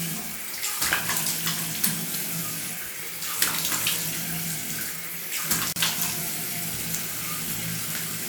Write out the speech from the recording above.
(no speech)